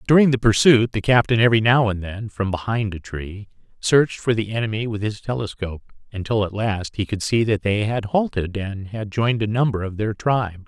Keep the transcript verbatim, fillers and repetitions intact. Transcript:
During the pursuit, the captain every now and then, from behind a tree, searched for the enemy with his telescope, until at last he could see that they had halted and had joined a number of their tribe.